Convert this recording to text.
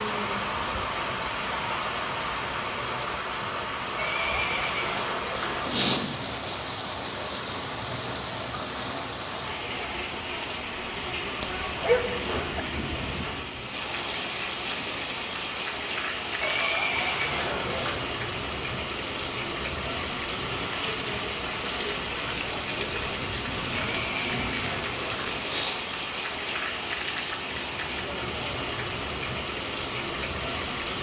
(no speech)